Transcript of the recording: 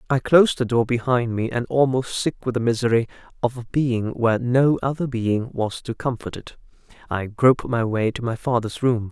I closed the door behind me and almost sick with the misery of a being where no other being was to comfort it. I groped my way to my father's room.